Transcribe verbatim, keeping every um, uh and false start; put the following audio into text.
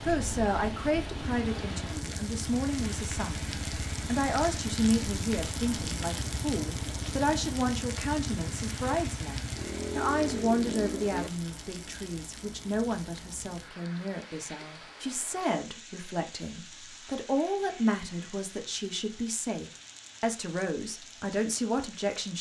Hello, sir. I craved a private interview, and this morning was a summons, and I asked you to meet me here, thinking, like a fool, that I should want your countenance as bridesmaid. Her eyes wandered over the avenue of big trees, which no one but herself came near at this hour. She said, reflecting, that all that mattered was that she should be safe. As to Rose, I don't see what objection